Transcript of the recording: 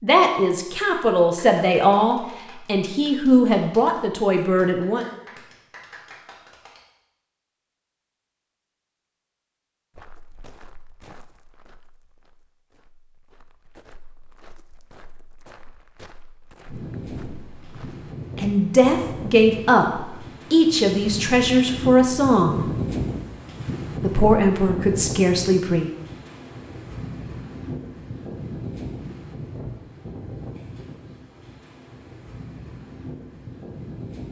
"That is capital," said they all, and he who had brought the toy bird at once and Death gave up each of these treasures for a song. The poor emperor could scarcely breathe.